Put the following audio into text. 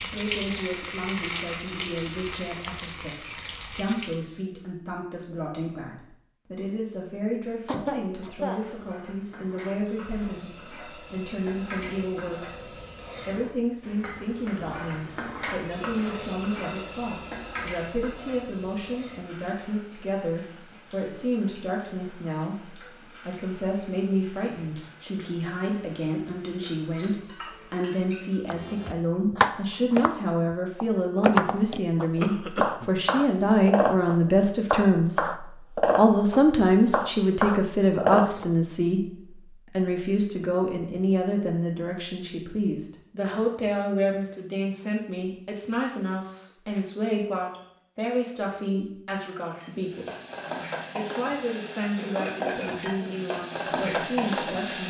Patience was flung himself into a easy chair at his desk, jumped to his feet, and thumped his blotting pad. But it is a very dreadful thing to throw difficulties in the way of repentance and turning from evil works. Everything seemed thinking about me, but nothing would tell me what it thought. The rapidity of the motion and the darkness together, for it seemed darkness now, I confess, made me frightened. Should he hide again until she went, and then see Ethel alone? I should not, however, feel alone with Missy under me, for she and I were on the best of terms, although sometimes she would take a fit of obstinacy and refuse to go in any other than the direction she pleased. "The hotel where Mr. Dane sent me, it's nice enough in its way, but very stuffy as regards the people. It's twice as expensive as it would be in London, but it seems less